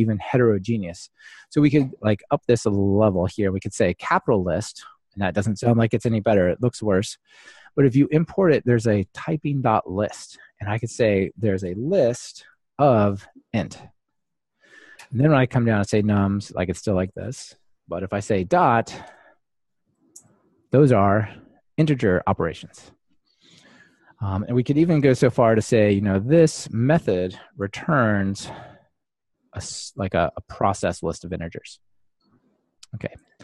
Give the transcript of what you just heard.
even heterogeneous. So we could like up this a level here. We could say capital list, and that doesn't sound like it's any better. It looks worse. But if you import it, there's a typing.list. And I could say there's a list of int. And then when I come down and say nums, like it's still like this. But if I say dot, those are integer operations. And we could even go so far to say, you know, this method returns like a process list of integers. Okay,